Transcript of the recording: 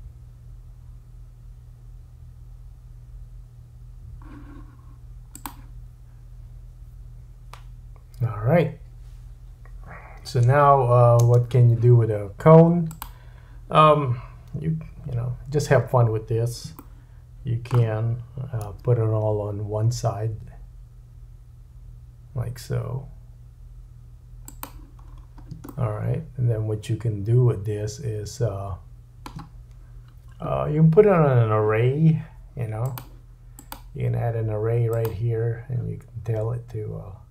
All right. So now what can you do with a cone? You know, just have fun with this. You can put it all on one side, like so. All right, and then what you can do with this is you can put it on an array. You know, you can add an array right here, and you can tell it to